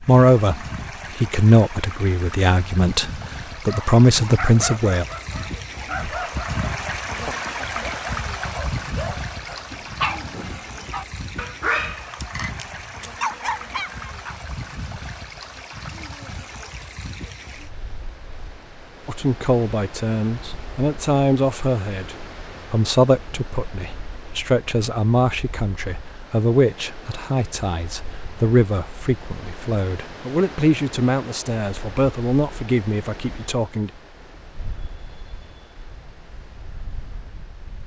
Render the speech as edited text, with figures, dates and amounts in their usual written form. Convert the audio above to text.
Moreover, he cannot but agree with the argument that the promise of the Prince of Wales hot and cold by turns, and at times off her head. From Southwark to Putney stretches a marshy country over which, at high tides, the river frequently flowed. But will it please you to mount the stairs, for Bertha will not forgive me if I keep you talking.